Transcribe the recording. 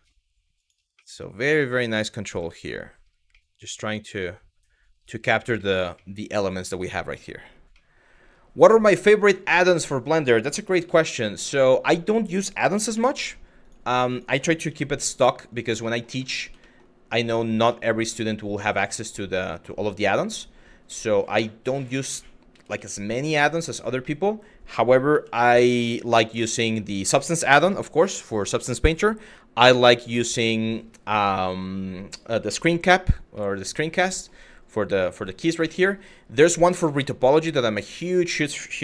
So very, very nice control here. Just trying to capture the elements that we have right here. What are my favorite add-ons for Blender? That's a great question. So I don't use add-ons as much. I try to keep it stock because when I teach, I know not every student will have access to all of the add-ons. So I don't use like as many add-ons as other people. However, I like using the Substance add-on, of course, for Substance Painter. I like using the screen cap or the screencast for the keys right here. There's one for retopology that I'm a huge